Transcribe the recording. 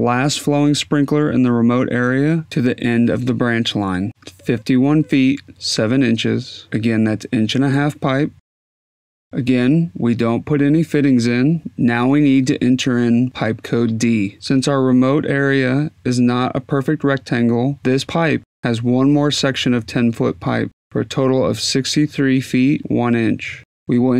last flowing sprinkler in the remote area to the end of the branch line. 51 feet, 7 inches. Again, that's 1.5 inch pipe. Again, we don't put any fittings in. Now we need to enter in pipe code D. Since our remote area is not a perfect rectangle, this pipe has one more section of 10-foot pipe for a total of 63 feet, 1 inch. We will